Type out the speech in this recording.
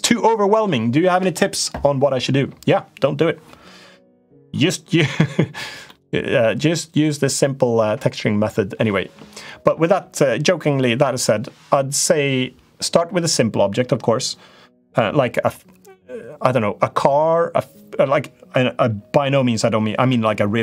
too overwhelming. Do you have any tips on what I should do? Yeah, don't do it. Just use the simple texturing method anyway. But with that, jokingly, that said, I'd say start with a simple object, of course, like I don't know, a car. Like by no means I mean like a real